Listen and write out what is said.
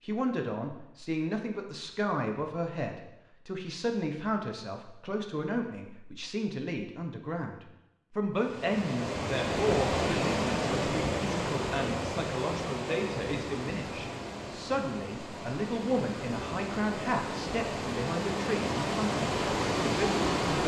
She wandered on, seeing nothing but the sky above her head, till she suddenly found herself close to an opening which seemed to lead underground. From both ends, therefore, the difference between physical and psychological data is diminished. Suddenly, a little woman in a high-crowned hat stepped from behind a tree in front of her.